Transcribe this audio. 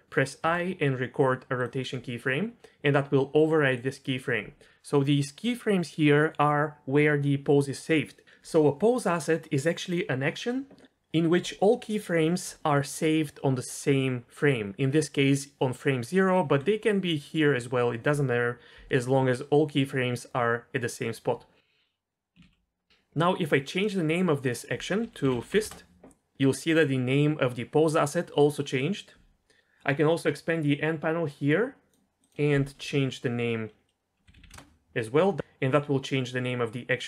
Press I and record a rotation keyframe, and that will override this keyframe. So these keyframes here are where the pose is saved. So a pose asset is actually an action in which all keyframes are saved on the same frame. In this case, on frame 0, but they can be here as well. It doesn't matter as long as all keyframes are at the same spot. Now, if I change the name of this action to fist, you'll see that the name of the pose asset also changed. I can also expand the end panel here and change the name as well, and that will change the name of the action.